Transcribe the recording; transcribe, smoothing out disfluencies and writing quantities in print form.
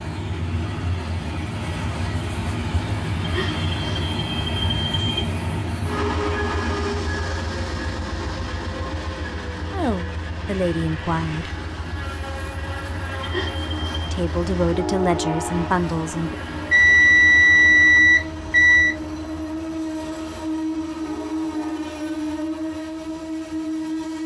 Oh, the lady inquired. A table devoted to ledgers and bundles and...